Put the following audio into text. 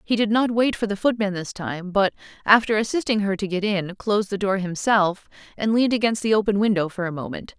He did not wait for the footman this time, but, after assisting her to get in, closed the door himself and leaned against the open window for a moment,